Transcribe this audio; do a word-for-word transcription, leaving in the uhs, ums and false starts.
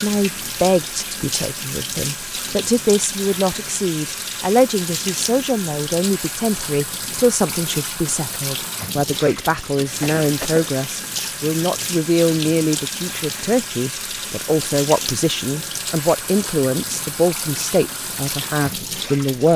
Mary begged to be taken with him, but to this he would not accede, alleging that his sojourn there would only be temporary till something should be settled. While the great battle is now in progress, will not reveal merely the future of Turkey, but also what position and what influence the Balkan states are to have in the world.